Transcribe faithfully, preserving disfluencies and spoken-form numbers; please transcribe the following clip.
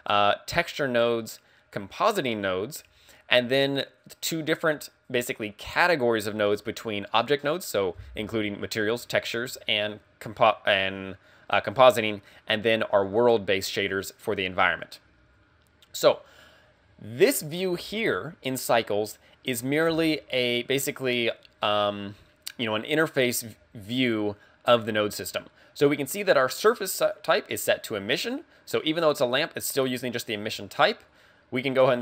uh, texture nodes, compositing nodes, and then two different basically categories of nodes between object nodes, so including materials, textures, and compo and uh, compositing, and then our world-based shaders for the environment. So this view here in Cycles is merely a basically um, you know, an interface view of the node system. So we can see that our surface type is set to emission. So even though it's a lamp, it's still using just the emission type. We can go ahead and